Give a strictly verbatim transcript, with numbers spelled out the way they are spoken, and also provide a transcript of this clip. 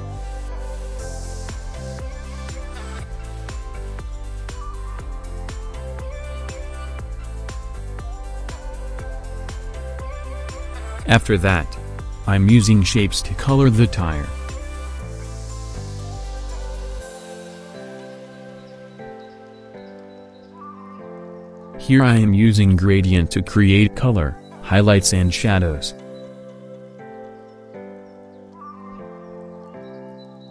After that, I'm using shapes to color the tire. Here I am using gradient to create color, highlights and shadows.